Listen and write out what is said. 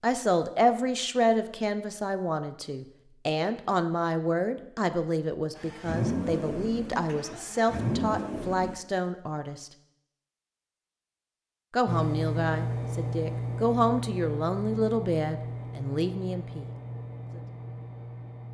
I sold every shred of canvas I wanted to, and on my word, I believe it was because they believed I was a self-taught flagstone artist. "Go home, Nilghai," said Dick. "Go home to your lonely little bed and leave me in peace."